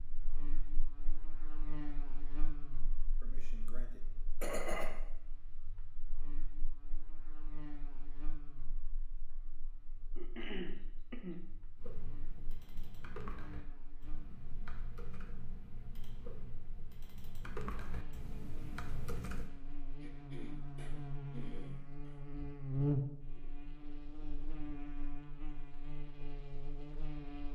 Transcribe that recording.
Permission granted.